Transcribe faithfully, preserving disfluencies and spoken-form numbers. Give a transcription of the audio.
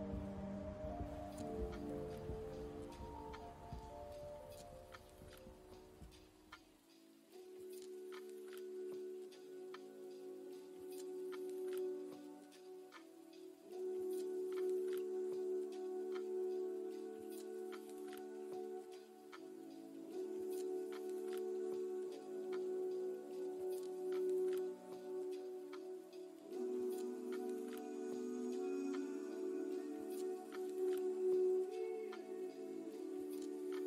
(no speech)